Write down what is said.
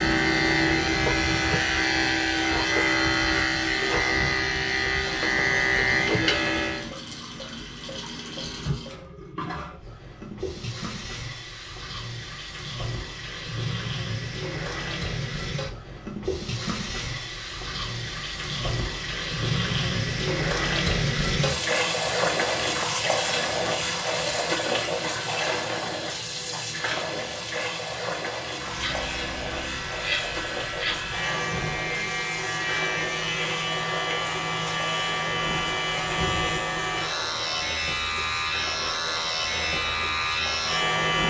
(no speech)